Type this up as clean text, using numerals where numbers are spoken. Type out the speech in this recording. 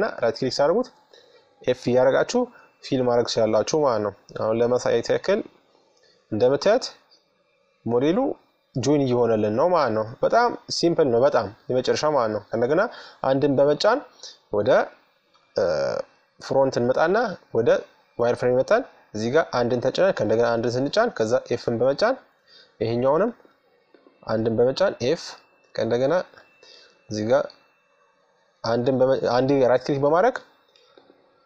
ራይት ክሊክ ሳርጉት ኤፍ ያረጋችሁ ፊልም ማድረግ ሲያላችሁ ማለት ነው አሁን ለማሳየት ያክል እንደምታዩት ሞዴሉ ጆይን ይሆነልን ነው ማለት ነው በጣም ሲምፕል ነው በጣም የመጨረሻ ማለት ነው እንደገና አንድን በመጫን ወደ ፍሮንት እንመጣና ወደ ዋይር ፍሬም መጣን እዚህ ጋር አንድን ተጫን ከእንደገና አንድን ስንጫን ከዛ ኤፍን በመጫን ይሄኛውንም አንድን በመጫን ኤፍ ከእንደገና እዚህ ጋር አንድን ራይት ክሊክ በማድረግ